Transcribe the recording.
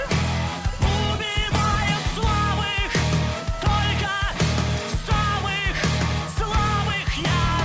(no speech)